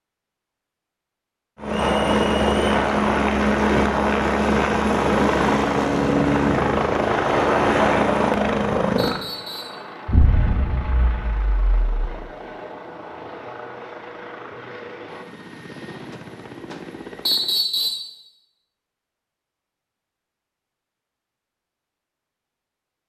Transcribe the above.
(no speech)